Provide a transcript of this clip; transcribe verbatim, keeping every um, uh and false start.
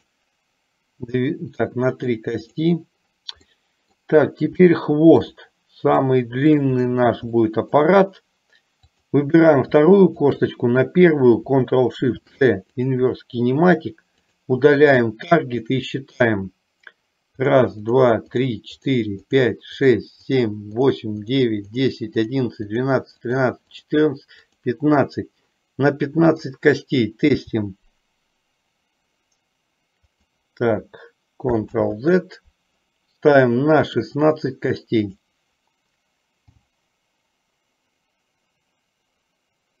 Так, на три кости. Так, теперь хвост. Самый длинный наш будет аппарат. Выбираем вторую косточку, на первую контрол-шифт-C, Inverse Kinematic. Удаляем таргет и считаем. Раз, два, три, четыре, пять, шесть, семь, восемь, девять, десять, одиннадцать, двенадцать, тринадцать, четырнадцать, пятнадцать. На пятнадцать костей тестим. Так, контрол-Z. Ставим на шестнадцать костей.